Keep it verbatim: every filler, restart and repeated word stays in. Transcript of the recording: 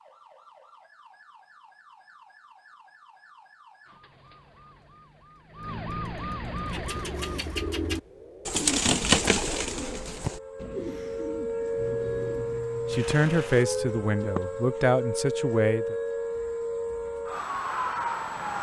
She turned her face to the window, looked out in such a way that